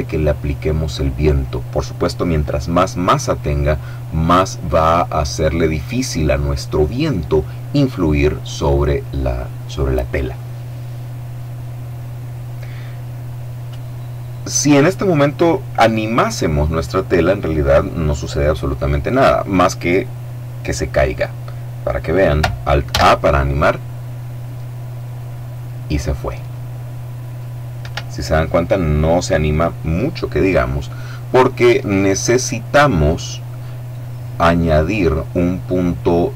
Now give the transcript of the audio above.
que le apliquemos el viento. Por supuesto, mientras más masa tenga, más va a hacerle difícil a nuestro viento influir sobre la tela. Si en este momento animásemos nuestra tela, en realidad no sucede absolutamente nada, más que se caiga. Para que vean, Alt A para animar, y se fue. Si se dan cuenta, no se anima mucho, que digamos, porque necesitamos añadir un punto